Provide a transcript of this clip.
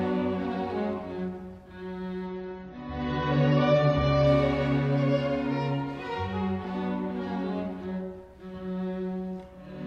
(no speech)